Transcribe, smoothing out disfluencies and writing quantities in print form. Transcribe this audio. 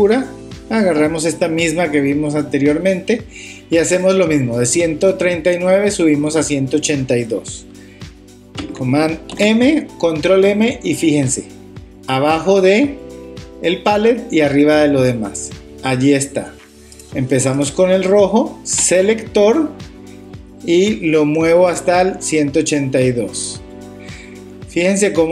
agarramos esta misma que vimos anteriormente y hacemos lo mismo. De 139 subimos a 182. Command M, control M y fíjense, abajo de el pallet y arriba de lo demás. Allí está. Empezamos con el rojo, selector, y lo muevo hasta el 182. Fíjense cómo